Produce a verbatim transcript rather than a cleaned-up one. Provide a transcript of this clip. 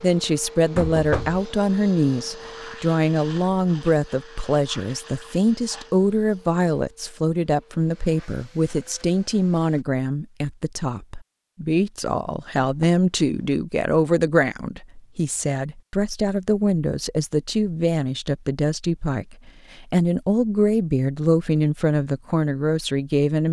Then she spread the letter out on her knees, drawing a long breath of pleasure as the faintest odor of violets floated up from the paper with its dainty monogram at the top. "Beats all how them two do get over the ground," he said, thrust out of the windows as the two vanished up the dusty pike, and an old graybeard loafing in front of the corner grocery gave an